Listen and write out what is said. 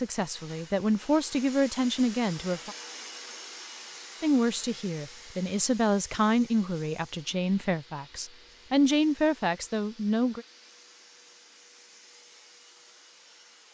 successfully that when forced to give her attention again to her nothing worse to hear than Isabella's kind inquiry after Jane Fairfax. And Jane Fairfax, though no great